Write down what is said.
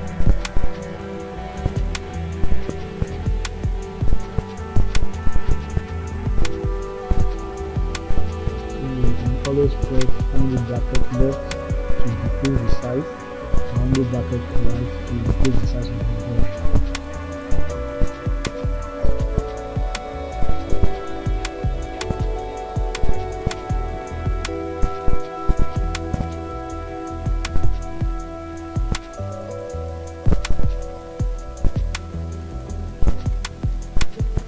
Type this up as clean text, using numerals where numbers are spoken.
Always press angle bracket left to decrease the size, and angle bracket right to decrease the size of the brush.